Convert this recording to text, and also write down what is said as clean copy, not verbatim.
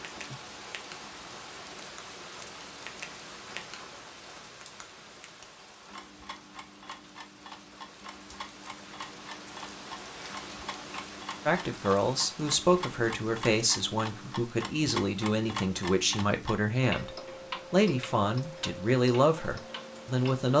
Attractive girls, who spoke of her to her face as one who could easily do anything to which she might put her hand. Lady Fawn did really love her, and with another